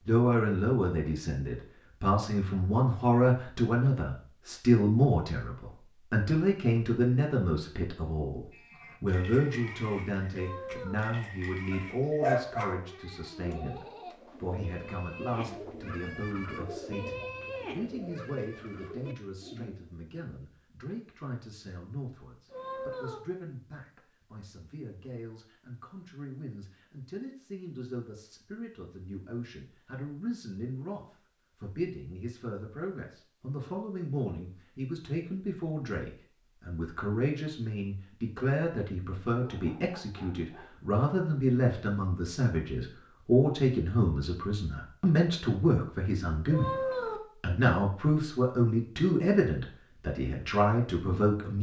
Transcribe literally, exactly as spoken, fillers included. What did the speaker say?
Lower and lower they descended, passing from one horror to another still more terrible, until they came to the nethermost pit of all, where Virgil told Dante that now he would need all his courage to sustain him, for he had come at last to the abode of Satan. Beating his way through the dangerous Strait of Magellan, Drake tried to sail northwards, but was driven back by severe gales and contrary winds until it seemed as though the spirit of the new ocean had arisen in wrath, forbidding his further progress. On the following morning he was taken before Drake, and with courageous mien declared that he preferred to be executed rather than be left among the savages or taken home as a prisoner. He meant to work for his undoing, and now proofs were only too evident that he had tried to provoke